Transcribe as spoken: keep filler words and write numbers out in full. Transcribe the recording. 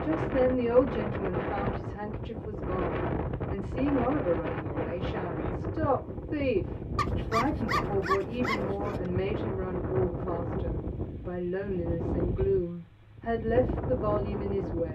Just then the old gentleman found his handkerchief was gone, and seeing Oliver running away, shouted, "Stop, thief!" which frightened the poor boy even more and made him run all faster. By loneliness and gloom, had left the volume in his way.